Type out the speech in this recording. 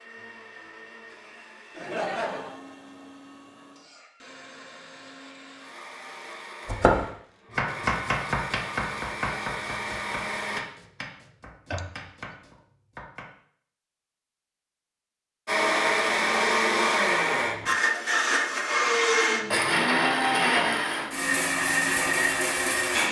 (no speech)